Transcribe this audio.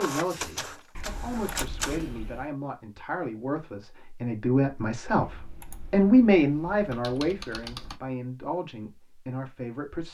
Humility has almost persuaded me that I am not entirely worthless in a duet myself, and we may enliven our wayfaring by indulging in our favorite pursuit.